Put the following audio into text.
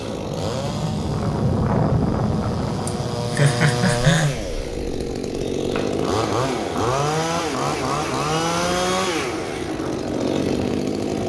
(no speech)